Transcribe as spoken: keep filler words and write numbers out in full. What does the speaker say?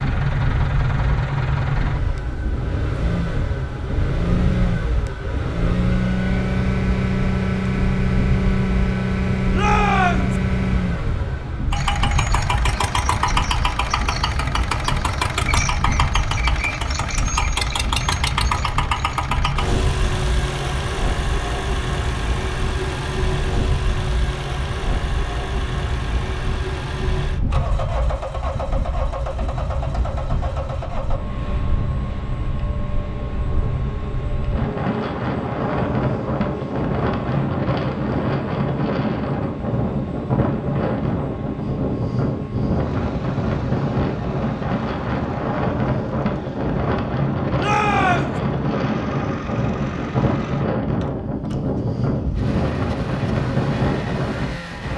(no speech)